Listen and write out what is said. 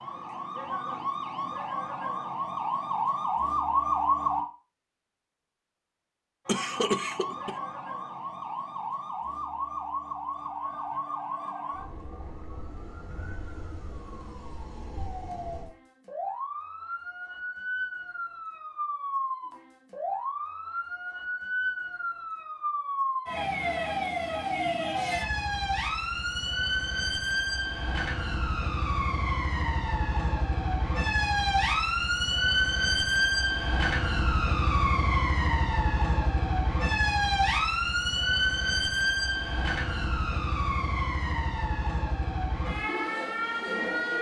(no speech)